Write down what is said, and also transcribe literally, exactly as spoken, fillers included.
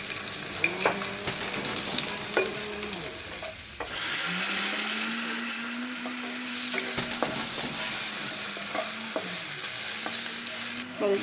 Vale.